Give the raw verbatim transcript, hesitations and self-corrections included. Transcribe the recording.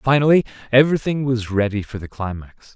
Finally, everything was ready for the climax.